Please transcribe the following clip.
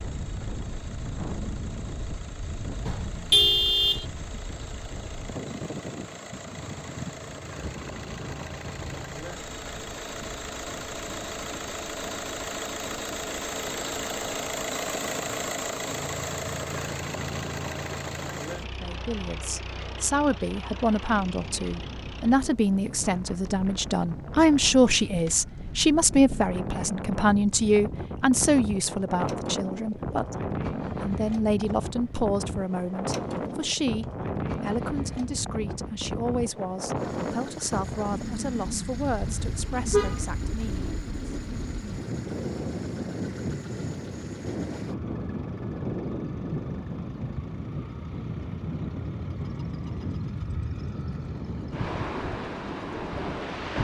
Billiards. Sowerby had won £1 or £2, and that had been the extent of the damage done. "I am sure she is. She must be a very pleasant companion to you, and so useful about the children, but..." And then Lady Lufton paused for a moment, for she, eloquent and discreet as she always was, felt herself rather at a loss for words to express her exact meaning.